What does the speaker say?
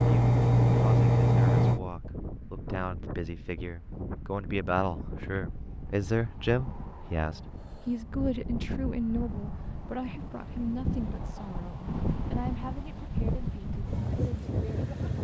He, pausing his nervous walk, looked down at the busy figure. "Going to be a battle, sure. Is there, Jim?" he asked. "He is good and true and noble, but I have brought him nothing but sorrow, and I am having it prepared and painted in good and spirit.